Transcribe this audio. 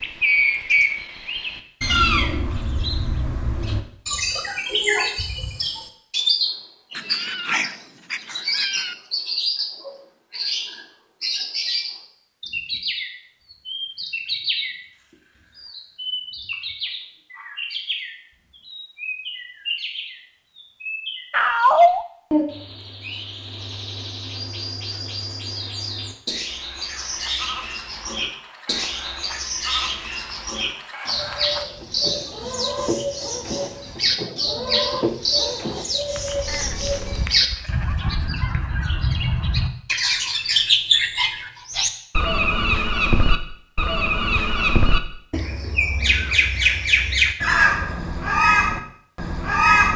(no speech)